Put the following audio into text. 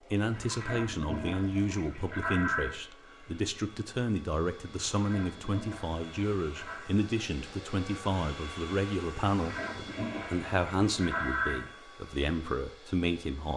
In anticipation of the unusual public interest, the District Attorney directed the summoning of 25 jurors, in addition to the 25 of the regular panel. And how handsome it would be of the Emperor to meet him